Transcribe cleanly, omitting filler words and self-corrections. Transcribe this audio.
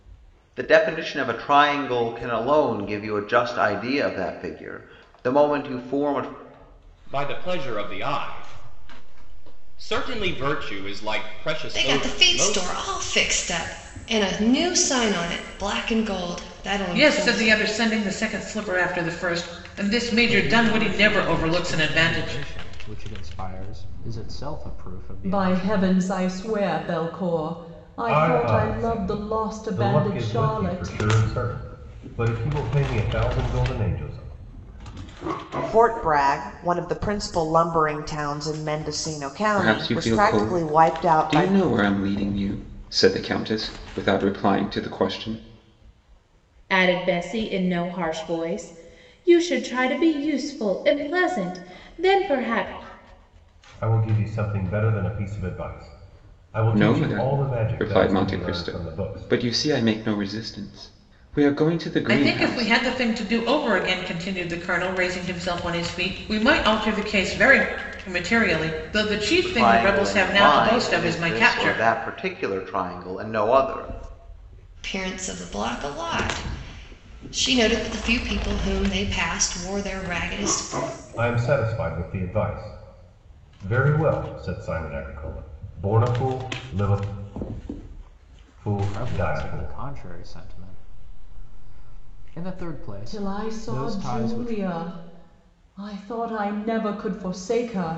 The definition of a triangle can alone give you a just idea of that figure, the moment you form it by the pleasure of the eye. Certainly virtue is like precious soda. They got the feed store all fixed up, and a new sign on it, black and gold. Yes, said the other, sending the second slipper after the first. And this Major Dunwoody never overlooks an advantage. Which it inspires is itself a proof of the By heavens, I swear, Belcour, I thought I loved the lost, abandoned Charlotte. For sure and certain. But if you will pay me 1,000 golden angels. Fort Bragg, one of the principal lumbering towns in Mendocino County, was practically wiped out by... Do you know where I'm leading you? Said the Countess, without replying to the question. Added Bessie in no harsh voice. You should try to be useful and pleasant. Then perhaps... I will give you something better than a piece of advice. I will teach you all the magic replied Monte Cristo. But you see I make no resistance. We are going to the greenhouse. I think if we had the thing to do over again, continued the Colonel, raising himself on his feet, we might alter the case very materially, though the chief thing the rebels have now to boast of is my capture. Or that particular triangle and no other. Appearance of the block a lot. She noted that the few people whom they passed wore their raggedest. I am satisfied with the advice. Very well, said Simon Agricola. Born a fool, live a fool, die a fool. The contrary sentiment. In the third place, till I saw Julia, I thought I never could forsake her.